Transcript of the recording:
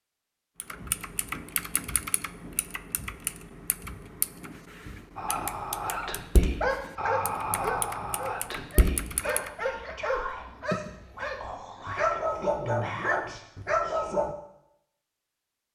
Perhaps